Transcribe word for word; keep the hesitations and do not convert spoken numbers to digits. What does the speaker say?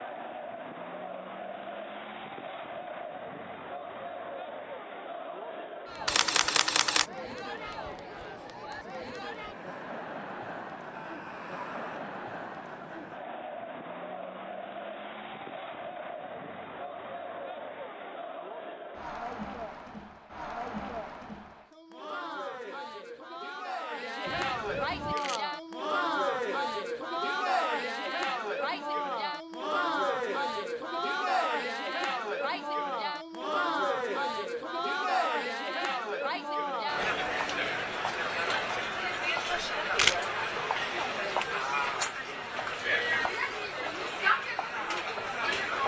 (no speech)